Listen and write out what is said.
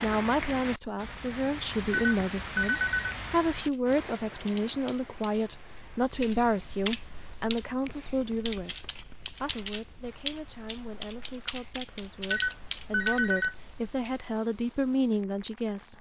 Now my plan is to ask for her she'll be in by this time have a few words of explanation on the quiet, not to embarrass you, and the Countess will do the rest." Afterward there came a time when Annesley called back those words and wondered if they had held a deeper meaning than she guessed.